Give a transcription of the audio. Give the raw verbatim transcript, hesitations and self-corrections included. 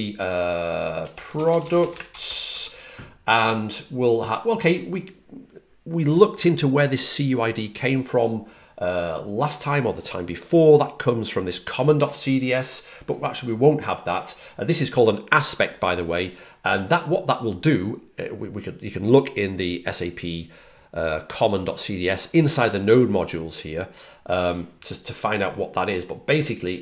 uh, products, and we'll have, okay, we, we looked into where this C U I D came from uh, last time or the time before. That comes from this common.cds, but actually we won't have that. Uh, this is called an aspect, by the way, and that what that will do, uh, we, we could, you can look in the S A P uh, common.cds inside the node modules here um, to, to find out what that is. But basically,